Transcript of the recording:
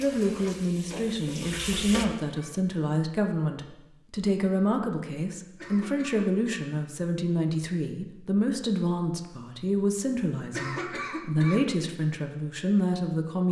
Local administration is teaching out that of centralized government. To take a remarkable case, in the French Revolution of 1793, the most advanced party was centralizing. In the latest French Revolution, that of the Communist